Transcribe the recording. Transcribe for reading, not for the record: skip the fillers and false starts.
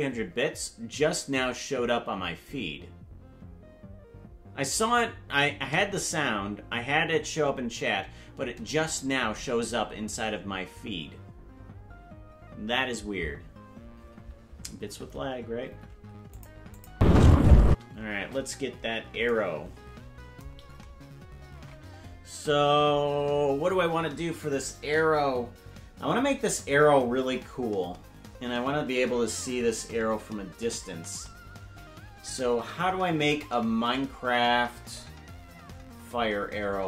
300 bits just now showed up on my feed. I saw it, I had the sound, I had it show up in chat, but it just now shows up inside of my feed. That is weird. Bits with lag, right? Alright, let's get that arrow. So, what do I want to do for this arrow? I want to make this arrow really cool. And I want to be able to see this arrow from a distance. So how do I make a Minecraft fire arrow